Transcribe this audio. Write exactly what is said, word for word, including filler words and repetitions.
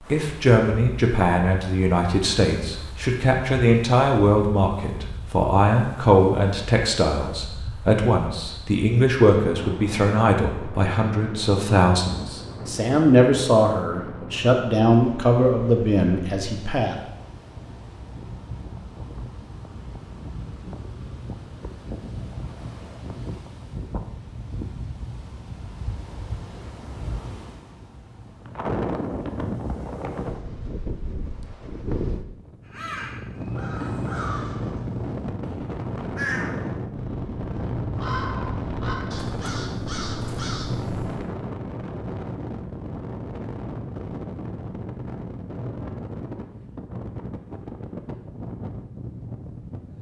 If Germany, Japan and the United States should capture the entire world market for iron, coal and textiles, at once the English workers would be thrown idle by hundreds of thousands. Sam never saw her, but shut down the cover of the bin as he passed.